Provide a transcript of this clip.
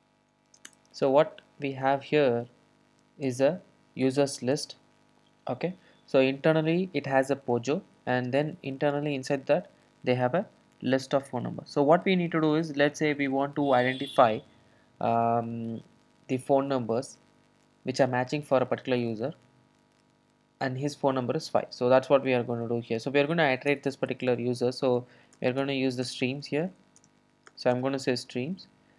So what we have here is a users list. Okay, so internally it has a POJO, and then internally inside that they have a list of phone numbers. So what we need to do is, let's say we want to identify the phone numbers which are matching for a particular user, and his phone number is 5. So that's what we are going to do here. So we are going to iterate this particular user. So we are going to use the streams here. So I'm going to say streams,